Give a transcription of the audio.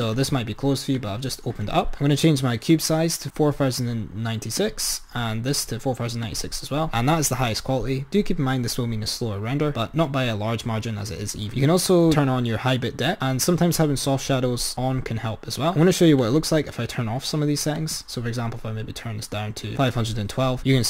So this might be closed for you, but I've just opened it up. I'm going to change my cube size to 4096 and this to 4096 as well. And that is the highest quality. Do keep in mind this will mean a slower render, but not by a large margin as it is Eevee. You can also turn on your high bit depth, and sometimes having soft shadows on can help as well. I'm going to show you what it looks like if I turn off some of these settings. So for example, if I maybe turn this down to 512, you can